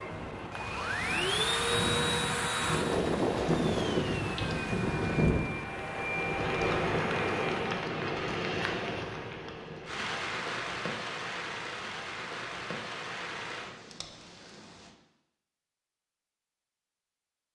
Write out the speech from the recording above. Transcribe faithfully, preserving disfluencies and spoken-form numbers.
(no speech)